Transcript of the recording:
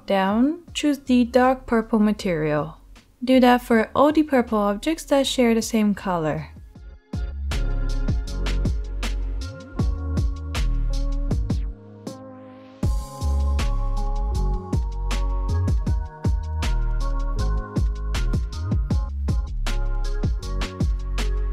down, choose the dark purple material. Do that for all the purple objects that share the same color.